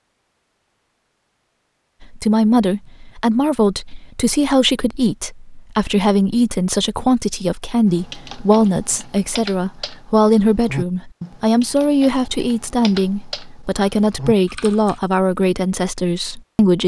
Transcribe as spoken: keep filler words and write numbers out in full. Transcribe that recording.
to my mother, and marveled to see how she could eat, after having eaten such a quantity of candy, walnuts, et cetera, while in her bedroom. I am sorry you have to eat standing, but I cannot break the law of our great ancestors. Languages